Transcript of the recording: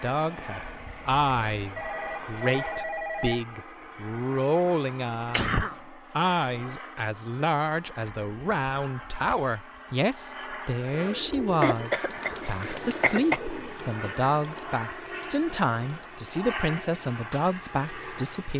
dog had eyes. Great, big, rolling eyes. Eyes as large as the round tower. Yes, there she was, fast asleep on the dog's back. Just in time to see the princess on the dog's back disappear.